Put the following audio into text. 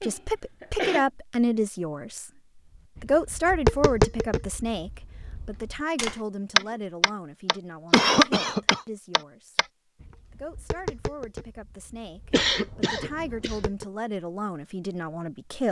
Just pick it up and it is yours. The goat started forward to pick up the snake, but the tiger told him to let it alone if he did not want to be killed. It is yours. The goat started forward to pick up the snake, but the tiger told him to let it alone if he did not want to be killed.